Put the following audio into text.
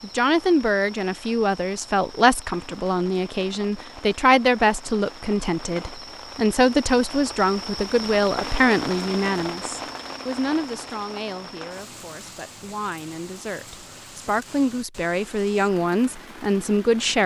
If Jonathan Burge and a few others felt less comfortable on the occasion, they tried their best to look contented, and so the toast was drunk with a goodwill apparently unanimous. With none of the strong ale here, of course, but wine and dessert, sparkling gooseberry for the young ones, and some good sherry